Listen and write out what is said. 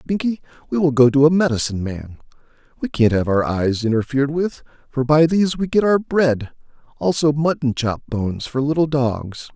Binky, we will go to a medicine man. We can't have our eyes interfered with, for by these we get our bread. Also mutton chop bones for little dogs.